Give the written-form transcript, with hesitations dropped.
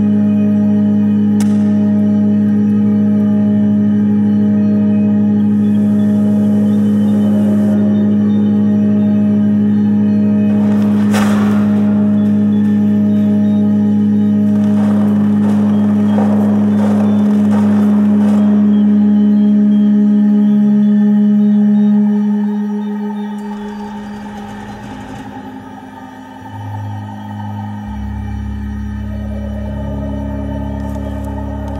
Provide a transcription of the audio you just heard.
(no speech)